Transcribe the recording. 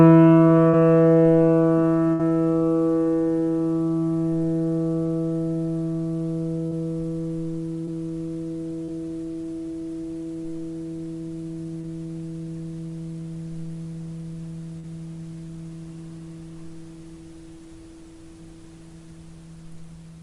(no speech)